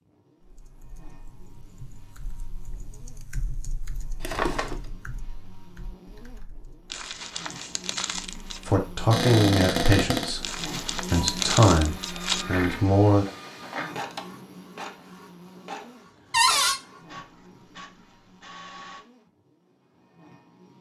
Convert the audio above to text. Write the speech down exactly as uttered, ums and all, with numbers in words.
For talking we have patience and time and more